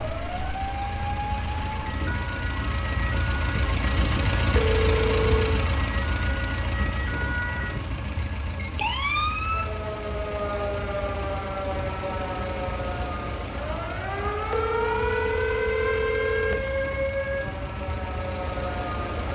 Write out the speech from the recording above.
(no speech)